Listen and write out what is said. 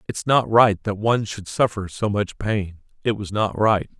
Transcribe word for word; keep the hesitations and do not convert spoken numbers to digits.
It's not right that one should suffer so much pain. It was not right.